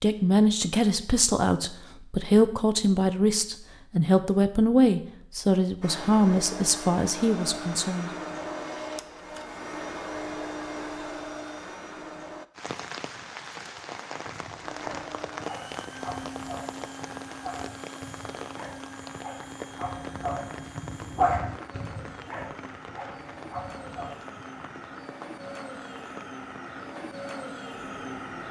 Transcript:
Jack managed to get his pistol out, but Hale caught him by the wrist and held the weapon away so that it was harmless as far as he was concerned.